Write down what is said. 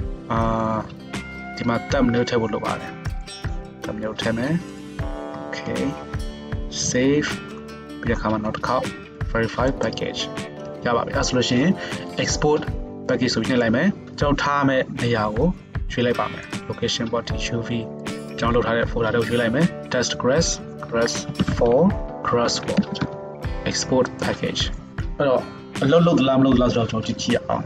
ဒီမှာ thumbnail ထည့်ဖို့လုပ်ပါတယ် thumbnail ထည့်မယ် okay save ပြီးတဲ့အခါမှာနောက်တစ်ခေါက် verify package ရပါပြီအဲ့ဆိုလို့ရှိရင် export package ဆိုပြီးနှိပ်လိုက်မယ်ကျွန်တော်ထားမယ့်နေရာကိုရွှေ့လိုက်ပါမယ် location bot uv ကျွန်တော်လုပ်ထားတဲ့ folder တွေကိုရွှေ့လိုက်မယ် test grass 4 grass export package အဲ့တော့အလုပ်လုပ်သလားမလုပ်သလားဆိုတော့ကျွန်တော်ကြည့်အောင်